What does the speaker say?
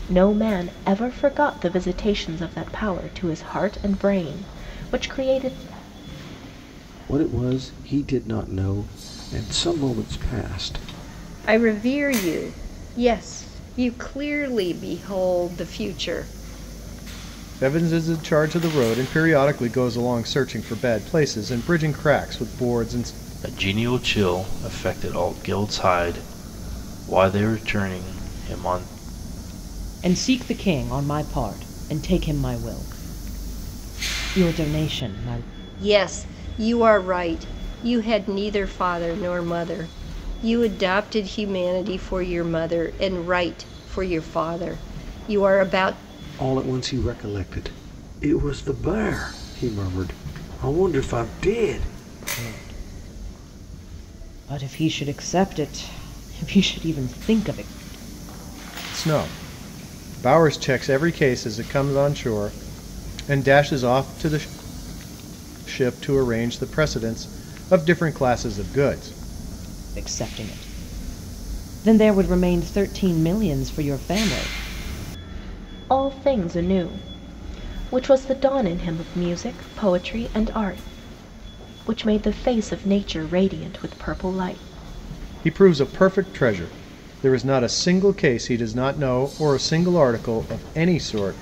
No man ever forgot the visitations of that power to his heart and brain, which created... What it was he did not know, and some moments passed. I revere you. Yes, you clearly behold the future. Evans is in charge of the road and periodically goes along searching for bad places and bridging cracks with boards and... A genial chill affected all Guild's hide while they were turning him on... And seek the king on my part, and take him my will. Your donation, my... Yes, you are right. You had neither father nor mother. You adopted humanity for your mother, and right for your father. You are about... All at once he recollected. It was the bear, he murmured. I wonder if I'm dead. But if he should accept it, if he should even think of it... Snow. Bowers checks every case as it comes on shore and dashes off to the ship to arrange the precedence of different classes of goods. Accepting it. Then there would remain 13 millions for your family. All things anew, which was the dawn in him of music, poetry, and art, which made the face of nature radiant with purple light. He proves a perfect treasure. There is not a single case he does not know, or a single article of any sort